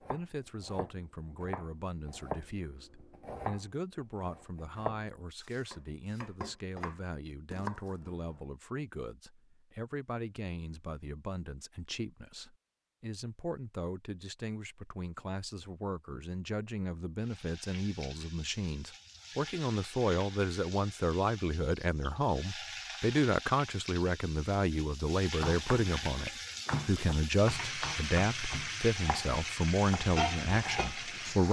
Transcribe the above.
benefits resulting from greater abundance are diffused, and as goods are brought from the high or scarcity end of the scale of value down toward the level of free goods, everybody gains by the abundance and cheapness. It is important, though, to distinguish between classes of workers in judging of the benefits and evils of machines. Working on the soil that is at once their livelihood and their home, they do not consciously reckon the value of the labor they are putting upon it. Who can adjust, adapt, fit himself for more intelligent action,